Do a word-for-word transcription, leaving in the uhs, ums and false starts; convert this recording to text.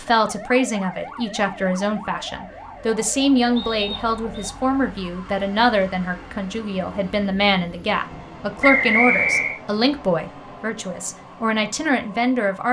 fell to praising of it, each after his own fashion, though the same young blade held with his former view that another than her conjugio had been the man in the gap, a clerk in orders, a link boy, virtuous, or an itinerant vendor of